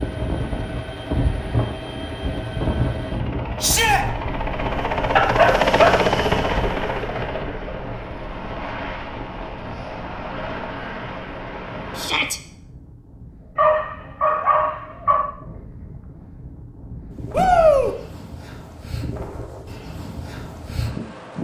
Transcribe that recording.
Shit!